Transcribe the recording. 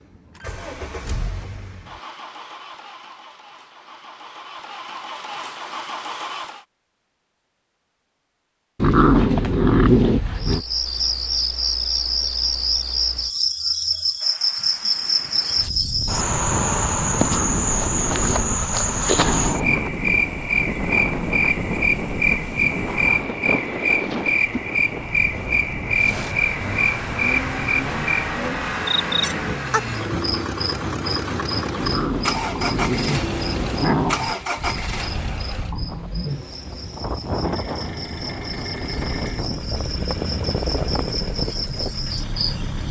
(no speech)